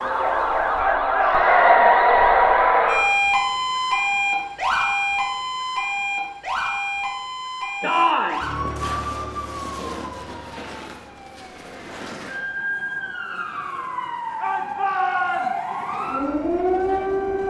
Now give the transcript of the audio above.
(no speech)